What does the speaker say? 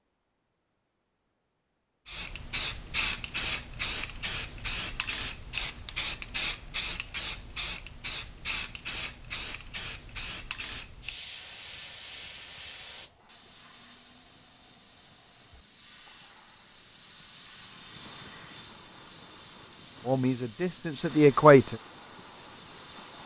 Means a distance at the equator.